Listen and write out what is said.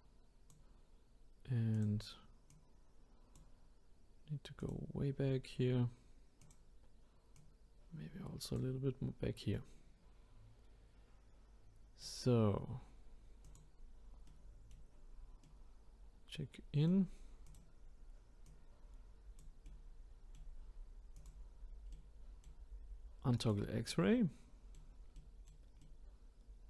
And need to go way back here. Maybe also a little bit more back here. So check in. Untoggle X-ray.